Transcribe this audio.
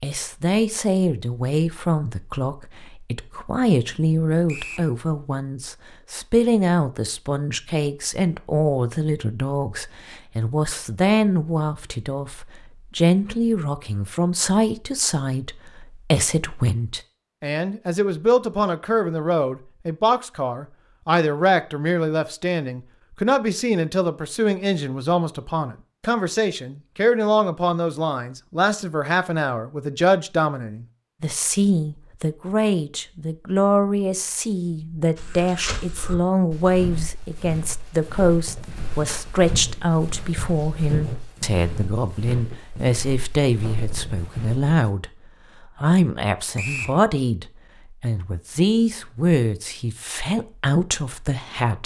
As they sailed away from the clock, it quietly rolled over once, spilling out the sponge cakes and all the little dogs, and was then wafted off, gently rocking from side to side as it went. And as it was built upon a curve in the road, a boxcar, either wrecked or merely left standing, could not be seen until the pursuing engine was almost upon it. Conversation, carried along upon those lines, lasted for half an hour, with the judge dominating. The sea, the great, the glorious sea that dashed its long waves against the coast, was stretched out before him, said the goblin, as if Davy had spoken aloud. I'm absent-bodied. And with these words he fell out of the hat.